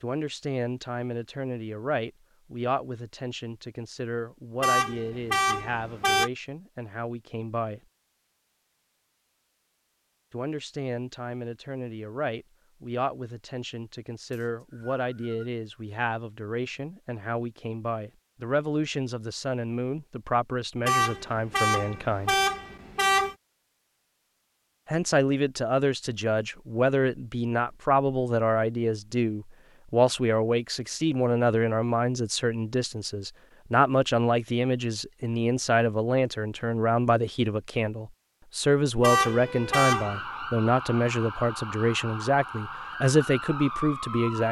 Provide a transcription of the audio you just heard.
To understand time and eternity aright, we ought with attention to consider what idea it is we have of duration and how we came by it. To understand time and eternity aright, we ought with attention to consider what idea it is we have of duration and how we came by it. The revolutions of the sun and moon, the properest measures of time for mankind. Hence I leave it to others to judge whether it be not probable that our ideas do, whilst we are awake, succeed one another in our minds at certain distances, not much unlike the images in the inside of a lantern turned round by the heat of a candle, serve as well to reckon time by, though not to measure the parts of duration exactly, as if they could be proved to be exact.